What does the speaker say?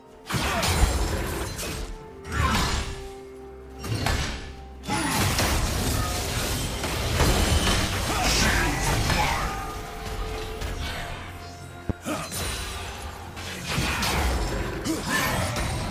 (no speech)